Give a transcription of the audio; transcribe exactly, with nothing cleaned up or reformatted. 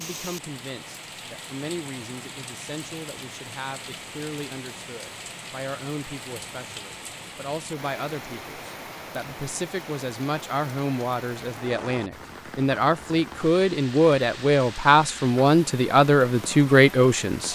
I've become convinced that for many reasons it was essential that we should have it clearly understood, by our own people especially, but also by other peoples, that the Pacific was as much our home waters as the Atlantic, and that our fleet could and would at will pass from one to the other of the two great oceans.